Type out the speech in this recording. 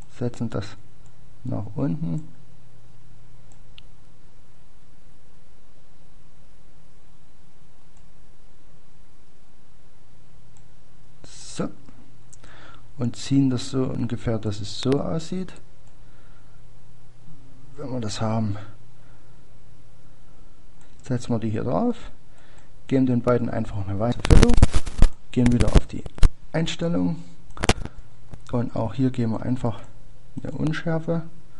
setzen das nach unten. So. Und ziehen das so ungefähr, dass es so aussieht. Wenn wir das haben, setzen wir die hier drauf, geben den beiden einfach eine weiße Füllung, gehen wieder auf die Einstellung und auch hier geben wir einfach eine Unschärfe